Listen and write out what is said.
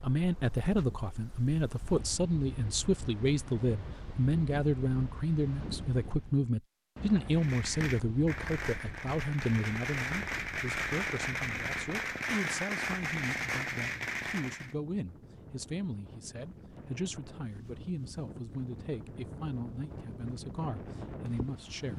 A man at the head of the coffin, a man at the foot, suddenly and swiftly raised the lid. The men gathered round, craned their necks with a quick movement. Didn't Aylmore say that the real culprit at Cloudhampton was another man? His clerk or something of that sort? It would satisfy him that two should go in. His family, he said, had just retired, but he himself was going to take a final nightcap and a cigar, and they must share it.